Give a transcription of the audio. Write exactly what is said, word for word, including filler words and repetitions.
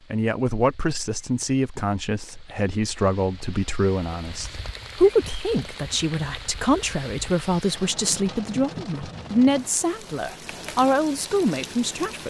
And yet with what persistency of conscience had he struggled to be true and honest. Who would think that she would act contrary to her father's wish to sleep in the drawing room? Ned Sadler, our old schoolmate from Stratford.